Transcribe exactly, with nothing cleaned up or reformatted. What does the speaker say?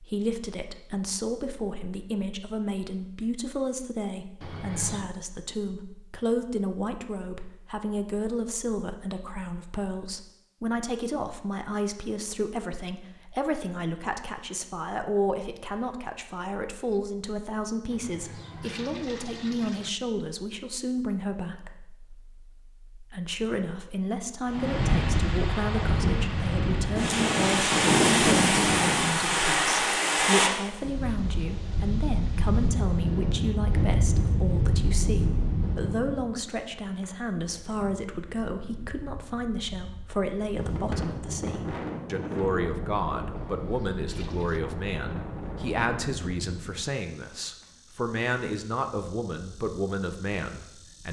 He lifted it and saw before him the image of a maiden beautiful as the day and sad as the tomb, clothed in a white robe, having a girdle of silver and a crown of pearls. When I take it off, my eyes pierce through everything. Everything I look at catches fire, or if it cannot catch fire, it falls into a thousand pieces. If Long will take me on his shoulders, we shall soon bring her back. And sure enough, in less time than it takes to walk round the cottage, they had returned to the forest and look carefully round you, and then come and tell me which you like best of all that you see. But though Long stretched down his hand as far as it would go, he could not find the shell, for it lay at the bottom of the sea. The glory of God, but woman is the glory of man. He adds his reason for saying this. For man is not of woman, but woman of man.